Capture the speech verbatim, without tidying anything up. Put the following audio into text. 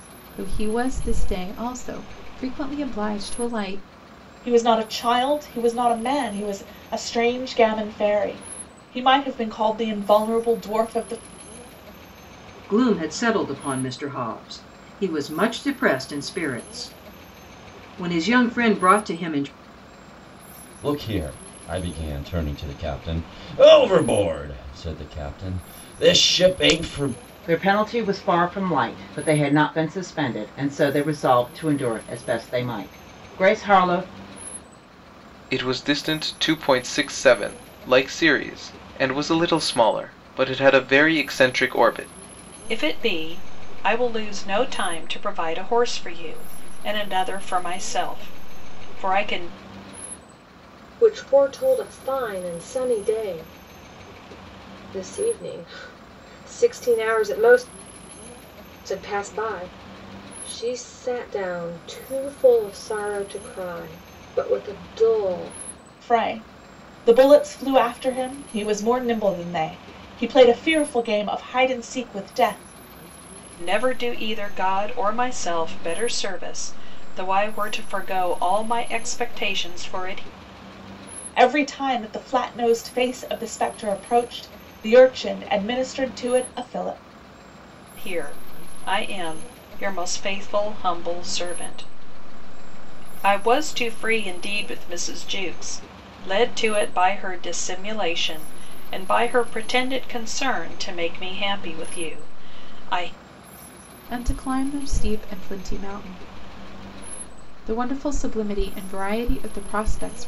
who he was this day also frequently obliged to alight. He was not a child, he was not a man, he was a strange gammon fairy. He might have been called the invulnerable dwarf of the... Gloom had settled upon Mister Hobbs. He was much depressed in spirits. When his young friend brought to him in... Look here, I began, turning to the captain. Overboard, said the captain. This ship ain't for... Their penalty was far from light, but they had not been suspended, and so they resolved to endure it as best they might. Grace Harlow. It was distant two point six seven, like Ceres, and was a little smaller, but it had a very eccentric orbit. If it be, I will lose no time to provide a horse for you, and another for myself, for I can... Which foretold a fine and sunny day. This evening, sixteen hours at most had passed by. She sat down, too full of sorrow to cry, but with a dull... fray. The bullets flew after him. He was more nimble than they. He played a fearful game of hide-and-seek with death. Never do either God or myself better service, though I were to forego all my expectations for it. Every time that the flat-nosed face of the spectre approached, the urchin administered to it a fillip. Here, I am, your most faithful, humble servant. I was too free indeed with Missus Jukes, led to it by her dissimulation, and by her pretended concern to make me happy with you. I... and to climb the steep and flinty mountain. The wonderful sublimity and variety of the prospects